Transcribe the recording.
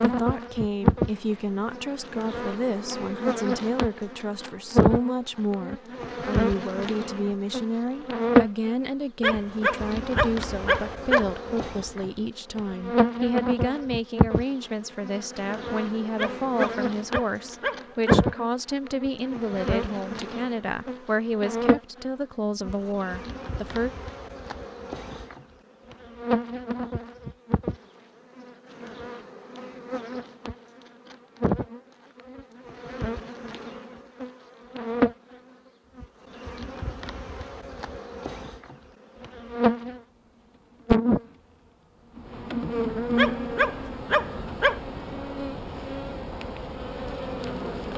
The thought came, if you cannot trust God for this, when Hudson Taylor could trust for so much more, are you worthy to be a missionary? Again and again he tried to do so, but failed hopelessly each time. He had begun making arrangements for this step when he had a fall from his horse, which caused him to be invalided home to Canada, where he was kept till the close of the war. The first